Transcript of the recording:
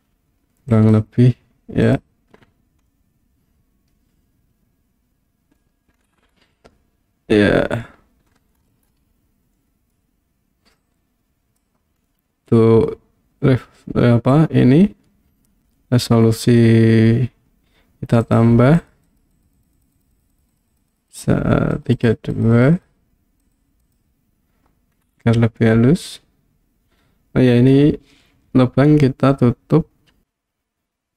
kurang lebih ya. Tuh ini resolusi kita tambah 32 agar lebih halus. Oh ya, ini lubang kita tutup